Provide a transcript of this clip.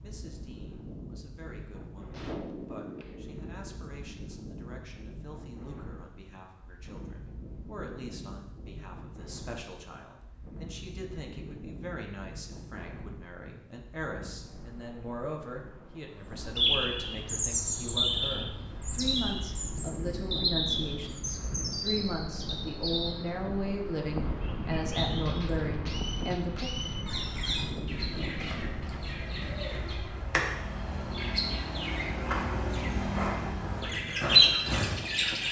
Mrs. Dean was a very good woman, but she had aspirations in the direction of filthy lucre on behalf of her children, or at least on behalf of this special child, and she did think it would be very nice if Frank would marry an heiress, and then, moreover, he had never said a word to make her think that he loved her. 3 months of little renunciations. 3 months of the old narrow way of living, as at Norton Bury, and the